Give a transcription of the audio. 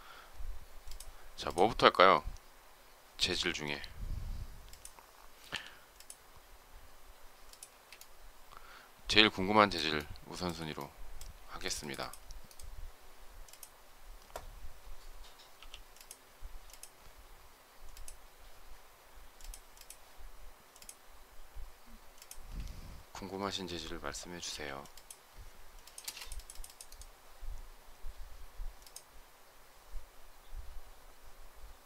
자, 뭐부터 할까요? 재질 중에 제일 궁금한 재질 우선순위로 하겠습니다. 궁금하신 재질을 말씀해 주세요.